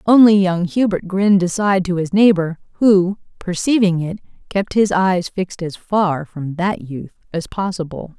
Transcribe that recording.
Only young Hubert grinned aside to his neighbor, who, perceiving it, kept his eyes fixed as far from that youth as possible.